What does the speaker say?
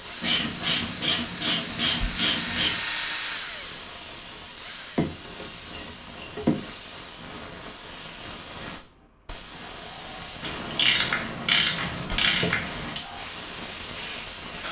(no speech)